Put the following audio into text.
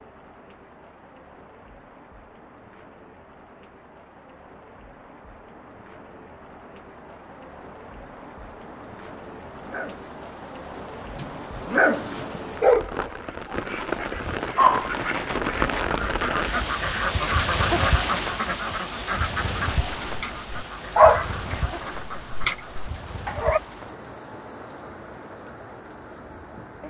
(no speech)